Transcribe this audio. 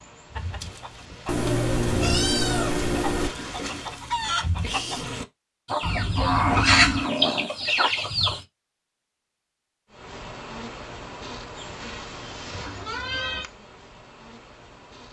(no speech)